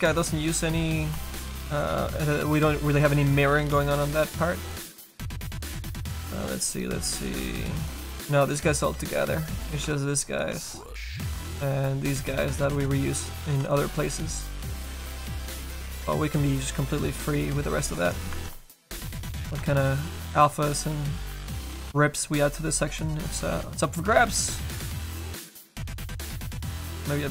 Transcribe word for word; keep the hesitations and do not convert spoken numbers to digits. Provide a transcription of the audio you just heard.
guy doesn't use any, uh, we don't really have any mirroring going on on that part. Uh, let's see, let's see. No, this guy's all together. It's just this guys and these guys that we reuse in other places. But we can be just completely free with the rest of that. What kind of alphas and rips we add to this section, it's, uh, it's up for grabs. Maybe a